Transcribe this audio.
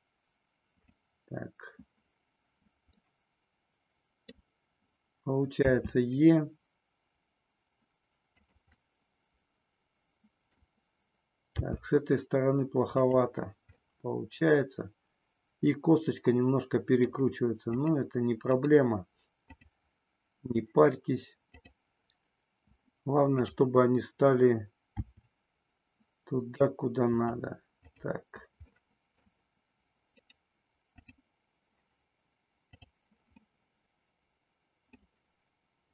Так. Получается Е. Так, с этой стороны плоховато получается. И косточка немножко перекручивается. Но это не проблема. Не парьтесь. Главное, чтобы они стали туда, куда надо. Так.